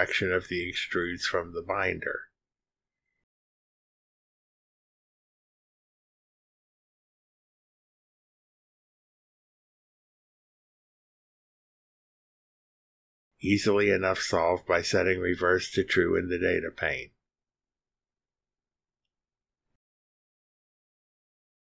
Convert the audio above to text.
action of the extrudes from the binder. Easily enough solved by setting reverse to true in the data pane.